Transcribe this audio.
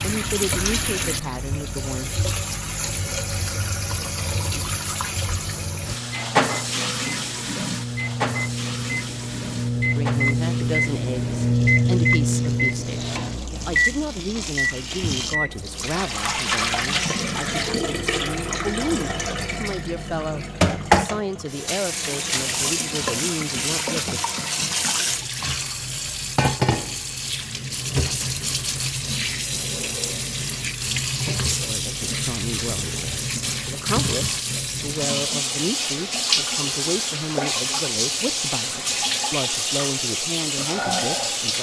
Then you fitted the newspaper pattern with the one. Half a dozen eggs, and a piece of beefsteak. I did not reason as I do in regard to this gravel. I balloon. My dear fellow, the science of the aerospace and of dirigible balloons is not yet The accomplice, aware of the meat boots, had come to wait for him on the edge of the lake with the bicycle. Blood to flow into his hand and handkerchief, and